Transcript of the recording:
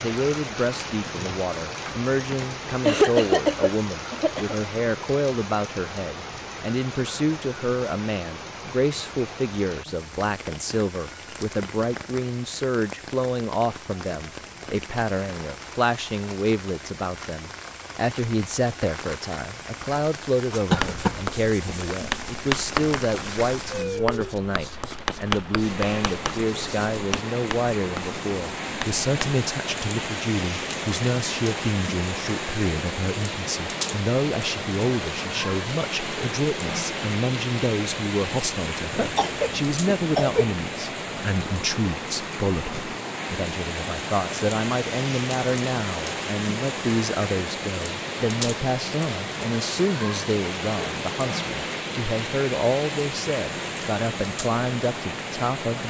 They waded breast deep in the water. Emerging, coming shoreward, a woman, with her hair coiled about her head, and in pursuit of her a man, graceful figures of black and silver, with a bright green surge flowing off from them, a pattering of flashing wavelets about them. After he had sat there for a time, a cloud floated over him and carried him away. It was still that white and wonderful night, and the blue band of clear sky was no wider than before. He was certainly attached to little Julie, whose nurse she had been during the short period of her infancy, and though as she grew older she showed much adroitness in managing those who were hostile to her, she was never without enemies, and intrigues followed her. It entered into my thoughts that I might end the matter now, and let these others go. Then they passed on, and as soon as they were gone, the huntsman, who had heard all they said, got up and climbed up to the top of the